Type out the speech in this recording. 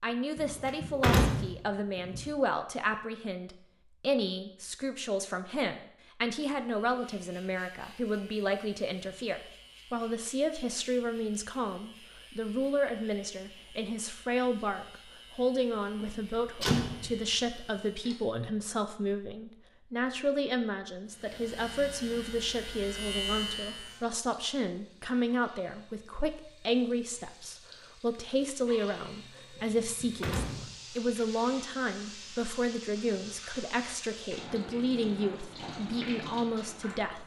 I knew the steady philosophy of the man too well to apprehend any scruples from him, and he had no relatives in America who would be likely to interfere. While the sea of history remains calm, the ruler administers in his frail bark, holding on with a boat hook to the ship of the people and himself moving, naturally imagines that his efforts move the ship he is holding on to. Rostopchin, coming out there with quick, angry steps, looked hastily around, as if seeking someone. It was a long time before the dragoons could extricate the bleeding youth, beaten almost to death